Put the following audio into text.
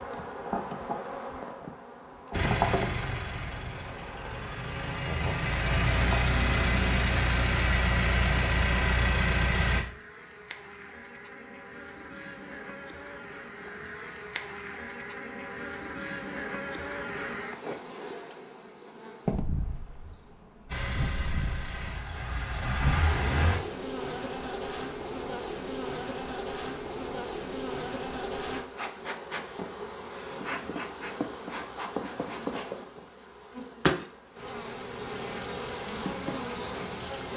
(no speech)